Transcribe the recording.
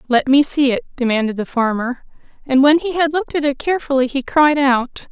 "Let me see it," demanded the farmer, and when he had looked at it carefully, he cried out,